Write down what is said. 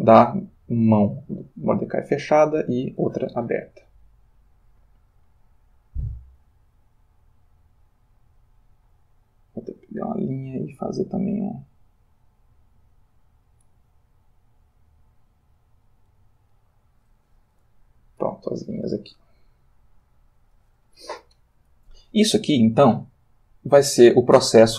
da mão do Mordecai fechada e outra aberta. Vou ter que pegar uma linha e fazer também um... Pronto, as linhas aqui. Isso aqui, então, vai ser o processo